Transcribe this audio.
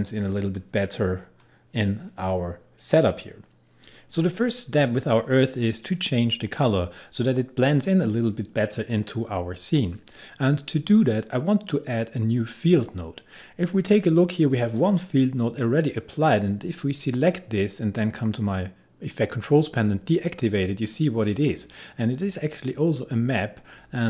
in a little bit better in our setup here. So the first step with our earth is to change the color so that it blends in a little bit better into our scene. And to do that, I want to add a new field node. If we take a look here, we have one field node already applied, and if we select this and then come to my Effect Controls panel and deactivate it, you see what it is. And it is actually also a map, and